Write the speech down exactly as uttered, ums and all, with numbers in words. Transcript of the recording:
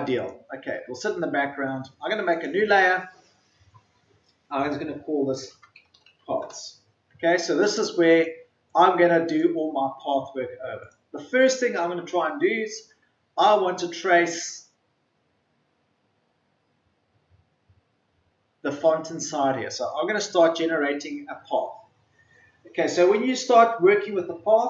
deal. Okay, it will sit in the background. I'm going to make a new layer. I'm just going to call this paths. Okay, so this is where I'm going to do all my path work over. The first thing I'm going to try and do is I want to trace the font inside here. So I'm going to start generating a path. Okay, so when you start working with the path,